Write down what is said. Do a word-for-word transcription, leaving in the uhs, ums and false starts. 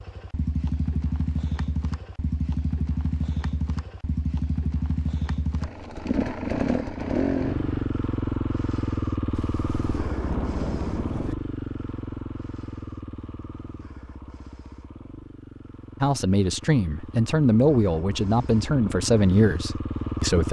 House had made a stream and turned the mill wheel, which had not been turned for seven years. So